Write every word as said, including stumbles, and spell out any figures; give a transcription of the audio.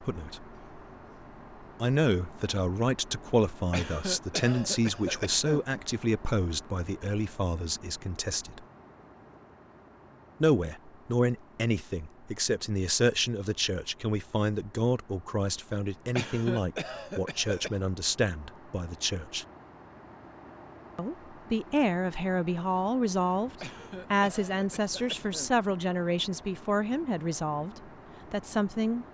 Footnote. I know that our right to qualify thus the tendencies which were so actively opposed by the early fathers is contested. Nowhere, nor in anything, except in the assertion of the Church, can we find that God or Christ founded anything like what churchmen understand by the Church. The heir of Harrowby Hall resolved, as his ancestors for several generations before him had resolved, that something